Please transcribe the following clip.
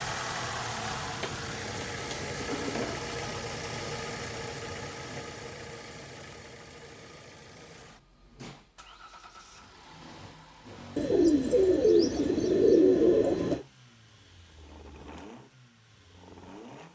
(no speech)